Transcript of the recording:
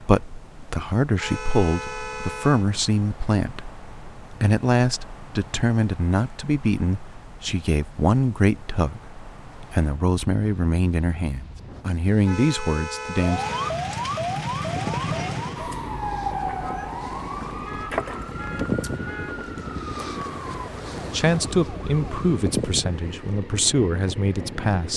But the harder she pulled, the firmer seemed the plant, and at last, determined not to be beaten, she gave one great tug, and the rosemary remained in her hands. On hearing these words, the damsel chanced to improve its percentage when the pursuer has made its pass.